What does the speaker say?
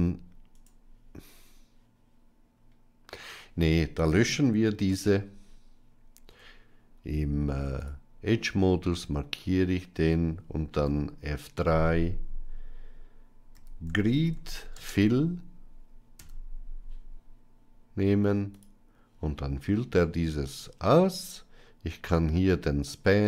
Nee, da löschen wir diese. Im Edge-Modus markiere ich den und dann F3, Grid Fill nehmen und dann füllt er dieses aus. Ich kann hier den Span